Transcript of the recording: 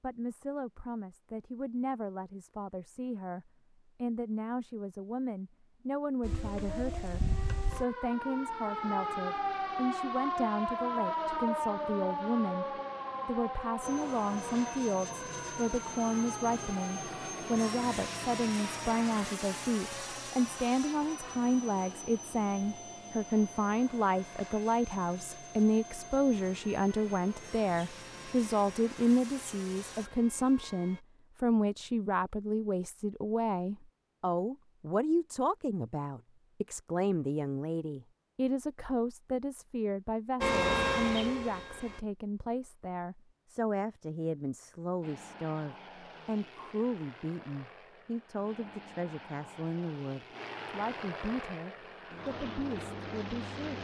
But Masilo promised that he would never let his father see her, and that now she was a woman, no one would try to hurt her. So Thakin's heart melted, and she went down to the lake to consult the old woman. They were passing along some fields where the corn was ripening, when a rabbit suddenly sprang out of their feet, and standing on its hind legs it sang her confined life at the lighthouse, and the exposure she underwent there resulted in the disease of consumption, from which she rapidly wasted away. "Oh, what are you talking about?" exclaimed the young lady. "It is a coast that is feared by vessels, and many wrecks have taken place there." So after he had been slowly starved and cruelly beaten, he told of the treasure castle in the wood. "Likely beat her, but the beasts would be sure